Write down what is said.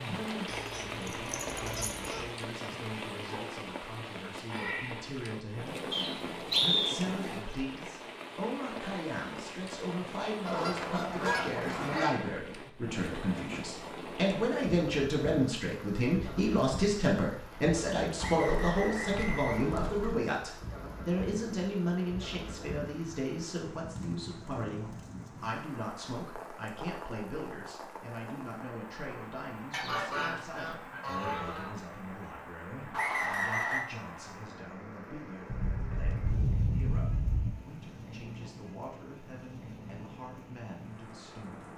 Material to him. At its center of deeds, Omar Khayyam strips over 5 of the most popular chairs in the library, returned Confucius. And when I ventured to remonstrate with him, he lost his temper and said I'd spoiled the whole 2nd volume of the Rubaiyat. There isn't any money in Shakespeare these days, so what's the use of worrying? I do not smoke, I can't play billiards, and I do not know a tray of diamonds from the same side. Bacon is up in the library, and Dr. Johnson is down in the billiard room playing Hero. Winter changes the water of heaven and the heart of man into the stone.